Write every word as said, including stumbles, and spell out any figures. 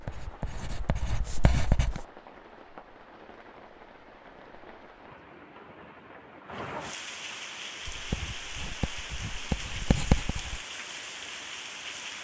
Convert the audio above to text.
(no speech)